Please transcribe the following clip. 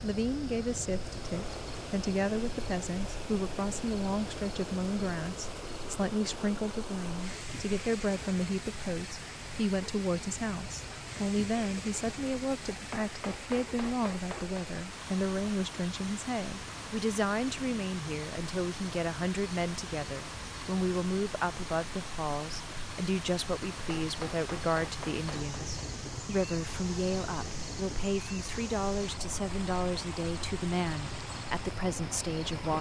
Levin gave his scythe to Tit, and together with the peasants, who were crossing the long stretch of mown grass, slightly sprinkled with rain, to get their bread from the heap of coats, he went towards his house. Only then he suddenly awoke to the fact that he had been wrong about the weather, and the rain was drenching his hay. We design to remain here until we can get 100 men together, when we will move up above the falls and do just what we please without regard to the Indians. River from Yale up will pay from $3 to $7 a day to the man at the present stage of walking.